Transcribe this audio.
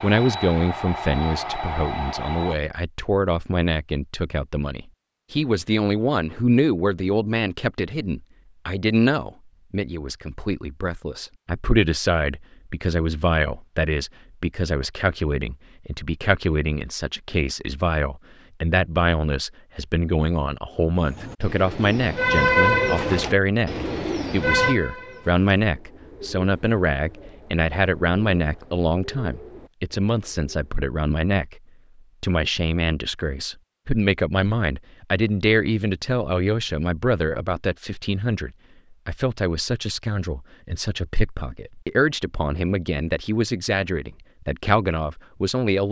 When I was going from Fenya's to Perhotin's on the way, I tore it off my neck and took out the money. He was the only one who knew where the old man kept it hidden. I didn't know. Mitya was completely breathless. I put it aside because I was vile, that is, because I was calculating, and to be calculating in such a case is vile, and that vileness has been going on a whole month. Took it off my neck, gentlemen, off this very neck. It was here, round my neck, sewn up in a rag, and I'd had it round my neck a long time. It's a month since I put it round my neck, to my shame and disgrace. Couldn't make up my mind. I didn't dare even to tell Alyosha, my brother, about that 1,500. I felt I was such a scoundrel and such a pickpocket. I urged upon him again that he was exaggerating, that Kalganov was only a